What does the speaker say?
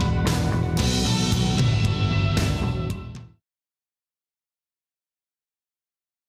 (no speech)